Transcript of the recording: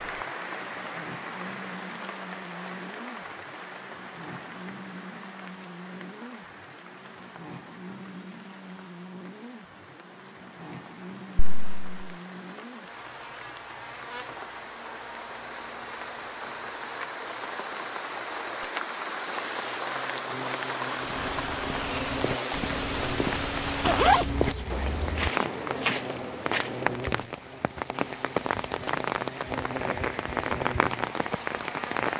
(no speech)